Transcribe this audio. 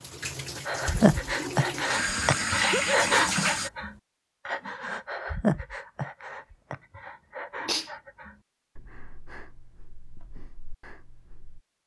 (no speech)